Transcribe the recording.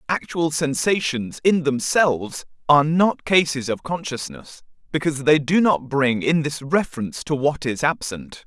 Actual sensations in themselves are not cases of consciousness, because they do not bring in this reference to what is absent.